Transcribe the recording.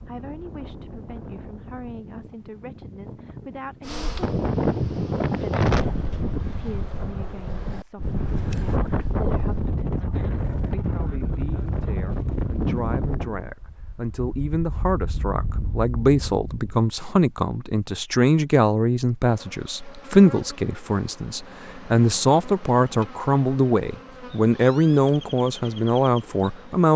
I have only wished to prevent you from hurrying us into wretchedness without any necessity," said Elsie, tears falling again from the soft silken hair that her husband had known. Think how they beat and tear, and drive and drag, until even the hardest rock, like basalt, becomes honeycombed into strange galleries and passages, Fingal's Cave for instance, and the softer parts are crumbled away, when every known cause has been allowed for, amounting